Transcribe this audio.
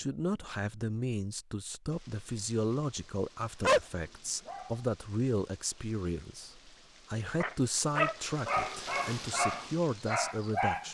should not have the means to stop the physiological after effects of that real experience. I had to sidetrack it and to secure dust reduction.